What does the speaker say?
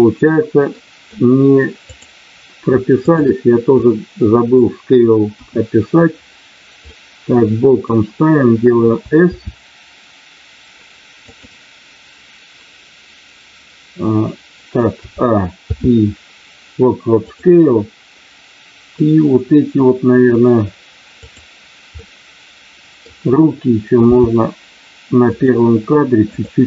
Получается, не прописались, я тоже забыл scale описать. Так, боком ставим, делаем S. Так, и вот scale. И вот эти вот, наверное, руки еще можно на первом кадре чуть-чуть